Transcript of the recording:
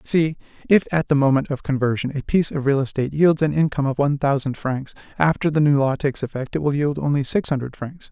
See, if at the moment of conversion a piece of real estate yields an income of 1,000 francs, after the new law takes effect it will yield only 600 francs.